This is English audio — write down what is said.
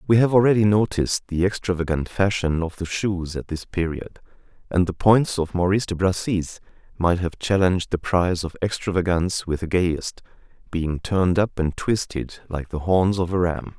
We have already noticed the extravagant fashion of the shoes at this period, and the points of Maurice de Bracy's might have challenged the prize of extravagance with the gayest, being turned up and twisted like the horns of a ram.